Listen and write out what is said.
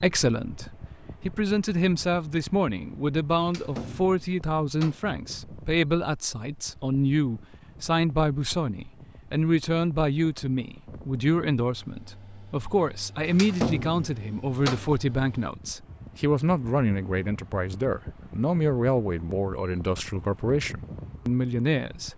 Excellent. He presented himself this morning with a bond of 40,000 francs, payable at sight on you, signed by Busoni, and returned by you to me, with your endorsement. Of course, I immediately counted him over the 40 banknotes. He was not running a great enterprise there, no mere railway board or industrial corporation. Millionaires.